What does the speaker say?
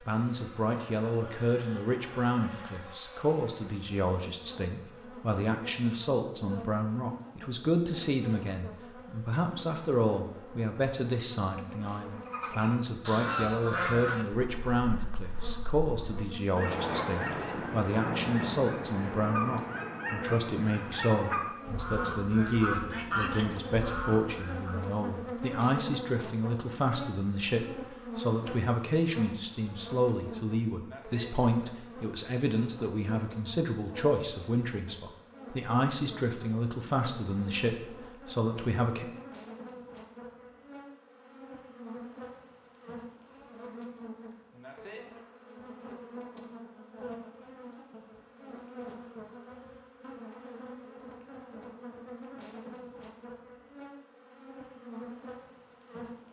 Bands of bright yellow occurred in the rich brown of the cliffs, caused, the geologists think, by the action of salts on the brown rock. It was good to see them again, and perhaps after all we are better this side of the island. Bands of bright yellow occurred in the rich brown of the cliffs, caused, the geologists think, by the action of salts on the brown rock. I trust it may be so, and that the new year will bring us better fortune than the old. The ice is drifting a little faster than the ship, so that we have occasionally to steam slowly to leeward. At this point, it was evident that we have a considerable choice of wintering spot. The ice is drifting a little faster than the ship, so that we have a